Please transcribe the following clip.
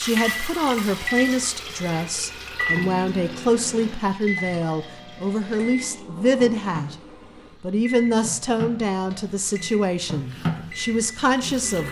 She had put on her plainest dress and wound a closely patterned veil over her least vivid hat. But even thus toned down to the situation, she was conscious of